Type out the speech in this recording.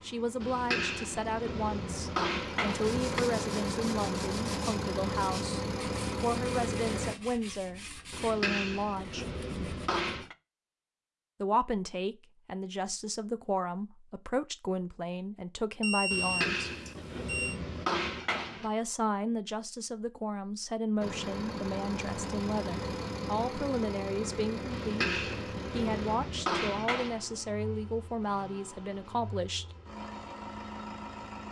She was obliged to set out at once, and to leave her residence in London, Hunkerville House, for her residence at Windsor, Corleone Lodge. The wapentake and the justice of the quorum approached Gwynplaine and took him by the arms. By a sign, the justice of the quorum set in motion the man dressed in leather. All preliminaries being complete, he had watched till all the necessary legal formalities had been accomplished,